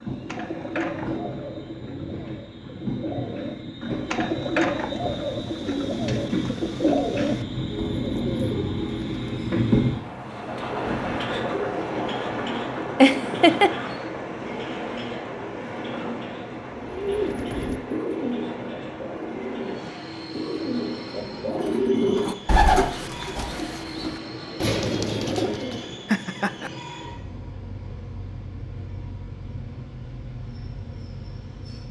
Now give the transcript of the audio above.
(no speech)